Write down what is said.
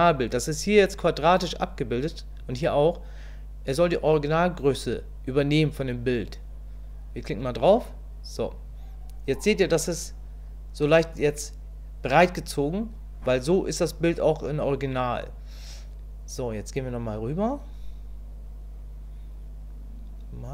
Originalbild. Das ist hier jetzt quadratisch abgebildet und hier auch. Er soll die Originalgröße übernehmen von dem Bild. Wir klicken mal drauf. So. Jetzt seht ihr, dass es so leicht jetzt breit gezogen, weil so ist das Bild auch in Original. So, jetzt gehen wir nochmal rüber.